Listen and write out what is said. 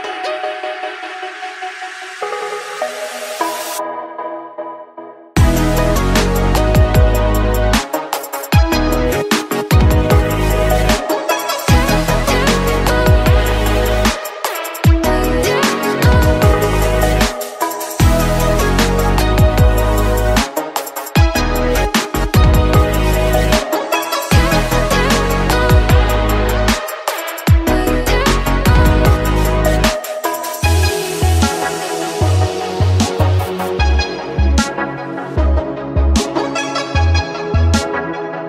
(no speech)